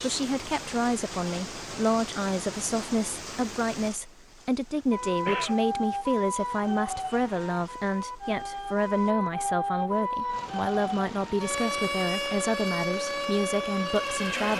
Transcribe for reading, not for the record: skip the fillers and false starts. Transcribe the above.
for she had kept her eyes upon me, large eyes of a softness, a brightness, and a dignity which made me feel as if I must forever love and yet forever know myself unworthy. My love might not be discussed with her as other matters, music and books and travel.